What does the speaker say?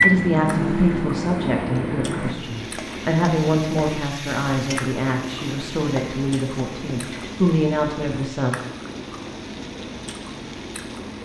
It is the act of a faithful subject and a good Christian. And having once more cast her eyes over the act, she restored it to Louis XIV, whom the announcement of the sun